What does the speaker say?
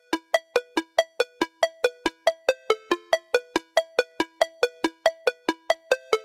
(no speech)